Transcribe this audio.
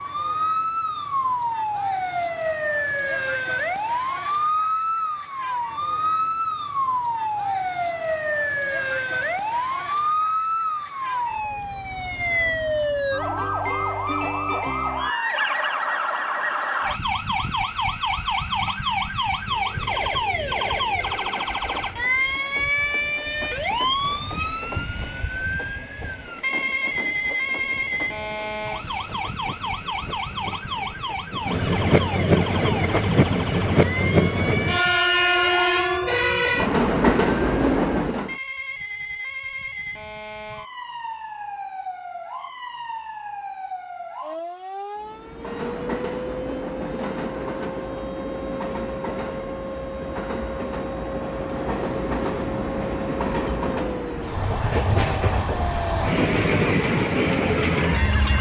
(no speech)